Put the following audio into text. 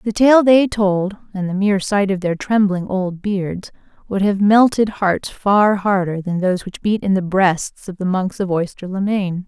The tale they told, and the mere sight of their trembling old beards, would have melted hearts far harder than those which beat in the breasts of the monks of Oyster-le-Main.